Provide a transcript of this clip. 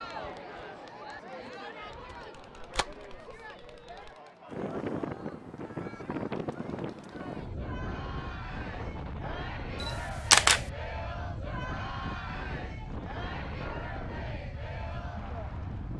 (no speech)